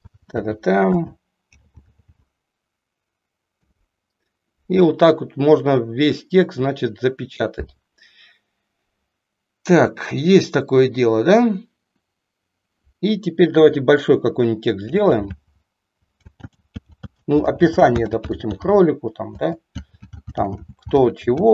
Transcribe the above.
Та-та-там. И вот так вот можно весь текст, значит, запечатать. Так, есть такое дело, да? И теперь давайте большой какой-нибудь текст сделаем. Ну, описание, допустим, кролику, там, да? Там, кто чего.